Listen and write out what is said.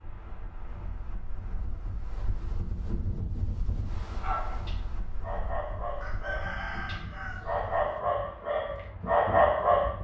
(no speech)